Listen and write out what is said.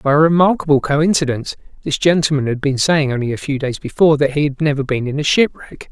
By a remarkable coincidence, this gentleman had been saying only a few days before that he had never been in a shipwreck.